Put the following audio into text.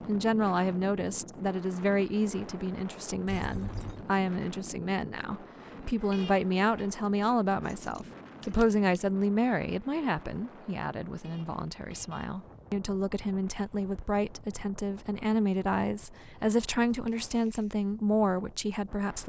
In general, I have noticed that it is very easy to be an interesting man. I am an interesting man now. People invite me out and tell me all about myself. Supposing I suddenly marry, it might happen," he added with an involuntary smile. I continued to look at him intently with bright, attentive, and animated eyes, as if trying to understand something more which he had perhaps